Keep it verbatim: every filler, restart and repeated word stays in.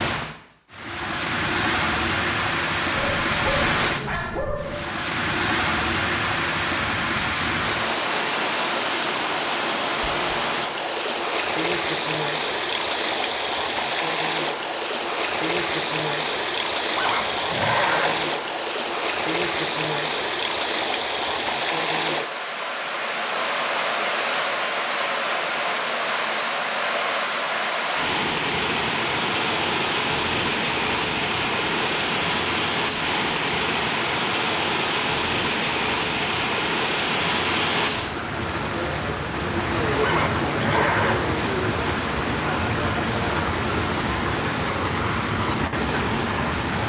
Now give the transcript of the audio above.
(no speech)